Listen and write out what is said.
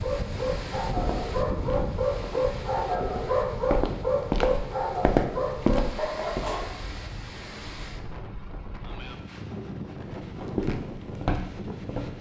(no speech)